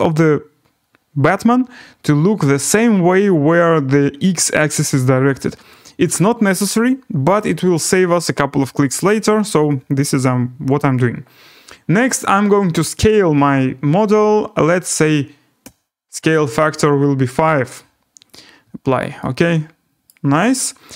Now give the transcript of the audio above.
of the Batman to look the same way where the X-axis is directed. It's not necessary, but it will save us a couple of clicks later, so this is what I'm doing. Next, I'm going to scale my model. Let's say scale factor will be 5. Apply. Okay, nice.